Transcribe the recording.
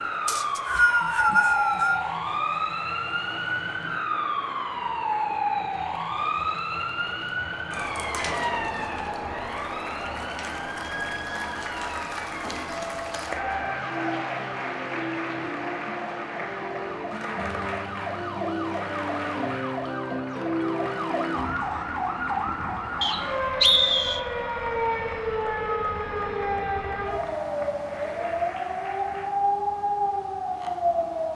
(no speech)